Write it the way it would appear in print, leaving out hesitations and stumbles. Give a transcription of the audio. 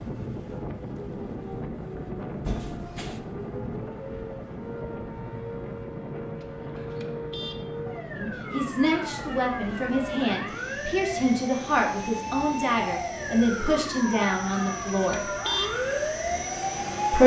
He snatched the weapon from his hand, pierced him to the heart with his own dagger, and then pushed him down on the floor.